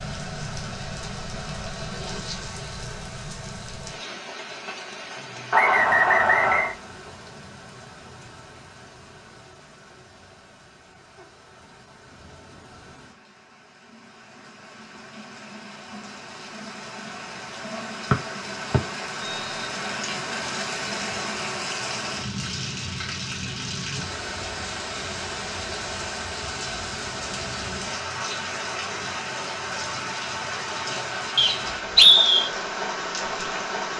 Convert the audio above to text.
(no speech)